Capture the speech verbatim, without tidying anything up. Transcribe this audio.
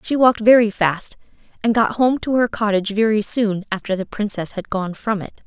She walked very fast, and got home to her cottage very soon after the princess had gone from it.